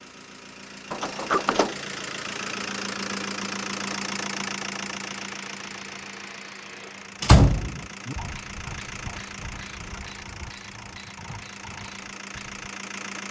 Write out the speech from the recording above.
(no speech)